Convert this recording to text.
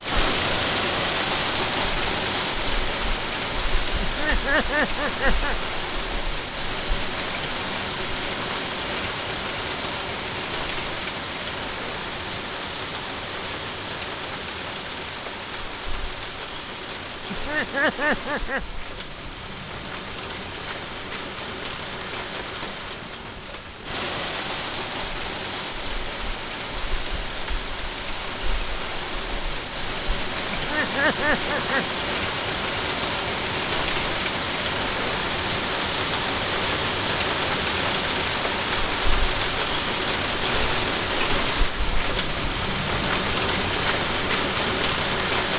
(no speech)